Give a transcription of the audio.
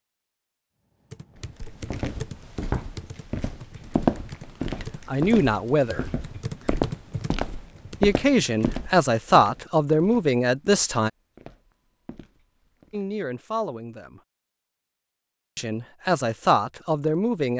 I knew not whither. The occasion, as I thought, of their moving at this time, near and following them.